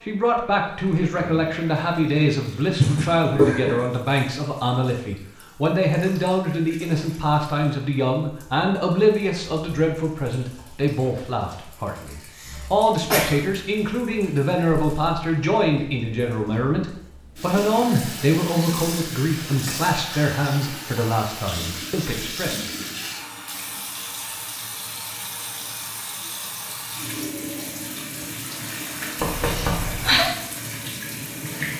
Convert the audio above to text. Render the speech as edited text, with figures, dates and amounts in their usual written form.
She brought back to his recollection the happy days of blissful childhood together on the banks of Anna Liffey, when they had indulged in the innocent pastimes of the young, and, oblivious of the dreadful present, they both laughed heartily. All the spectators, including the venerable pastor, joined in the general merriment, but anon they were overcome with grief and clasped their hands for the last time, as they expressed.